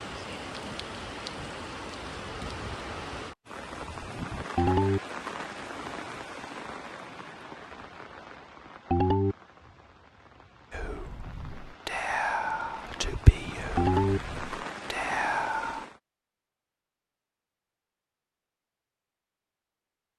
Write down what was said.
(no speech)